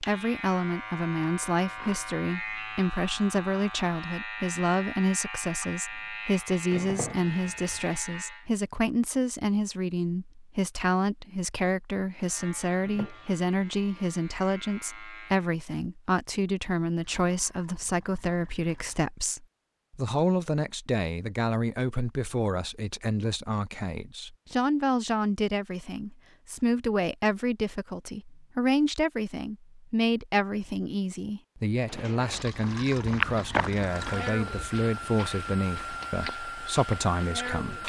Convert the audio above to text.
Every element of a man's life history, impressions of early childhood, his love and his successes, his diseases and his distresses, his acquaintances and his reading, his talent, his character, his sincerity, his energy, his intelligence, everything ought to determine the choice of the psychotherapeutic steps. The whole of the next day the gallery opened before us its endless arcades. Jean Valjean did everything, smoothed away every difficulty, arranged everything, made everything easy. The yet elastic and yielding crust of the earth obeyed the fluid forces beneath. Supper time is come.